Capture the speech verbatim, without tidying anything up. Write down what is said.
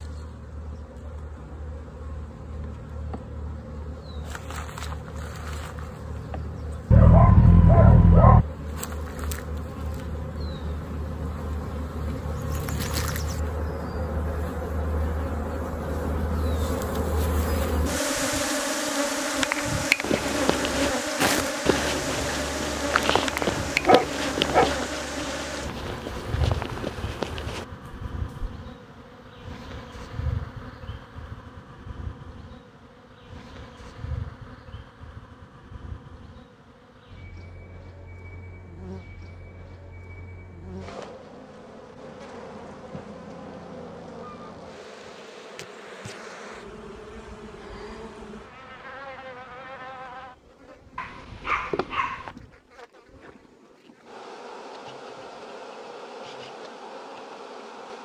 (no speech)